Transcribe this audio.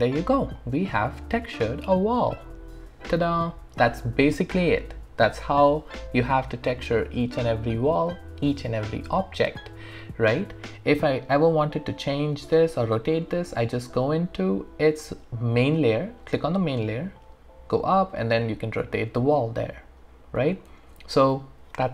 There you go, we have textured a wall. Ta-da! That's basically it. That's how you have to texture each and every wall, each and every object, right? If I ever wanted to change this or rotate this, I just go into its main layer, click on the main layer, go up, and then you can rotate the wall there, right? So